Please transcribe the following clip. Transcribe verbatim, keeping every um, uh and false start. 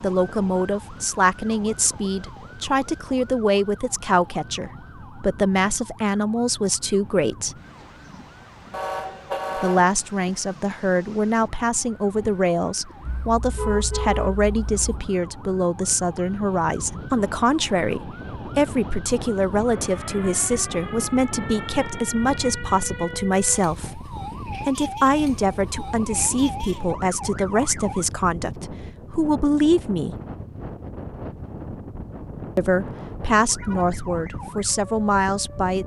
The locomotive, slackening its speed, tried to clear the way with its cowcatcher, but the mass of animals was too great. The last ranks of the herd were now passing over the rails, while the first had already disappeared below the southern horizon. On the contrary, every particular relative to his sister was meant to be kept as much as possible to myself. And if I endeavor to undeceive people as to the rest of his conduct, who will believe me? The river passed northward for several miles by